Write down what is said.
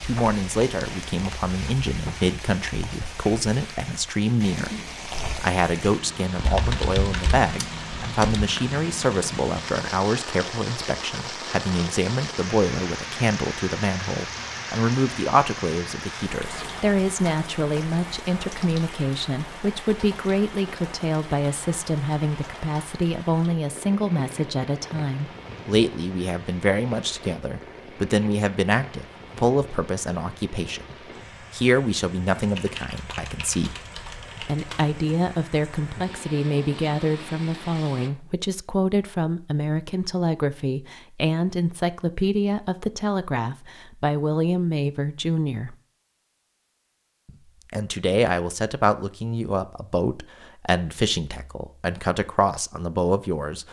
2 mornings later, we came upon an engine in mid-country with coals in it and a stream near. I had a goat skin of almond oil in the bag, and found the machinery serviceable after an hour's careful inspection, having examined the boiler with a candle through the manhole, and removed the autoclaves of the heaters. There is naturally much intercommunication, which would be greatly curtailed by a system having the capacity of only a single message at a time. Lately, we have been very much together, but then we have been active, full of purpose and occupation. Here we shall be nothing of the kind, I can see. An idea of their complexity may be gathered from the following, which is quoted from American Telegraphy and Encyclopedia of the Telegraph by William Maver, Jr. And today I will set about looking you up a boat and fishing tackle, and cut across on the bow of yours